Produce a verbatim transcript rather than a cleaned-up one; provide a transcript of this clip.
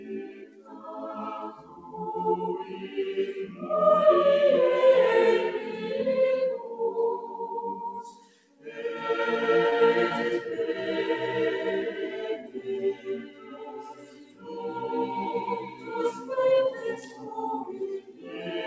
(no speech)